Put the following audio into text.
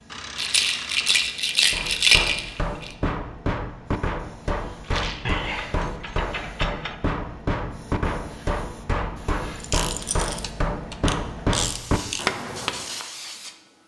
(no speech)